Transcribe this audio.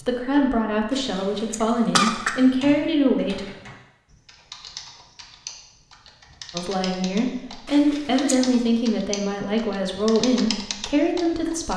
The crab brought out the shell which had fallen in, and carried it away to lying near, and evidently thinking that they might likewise roll in, carried them to the spot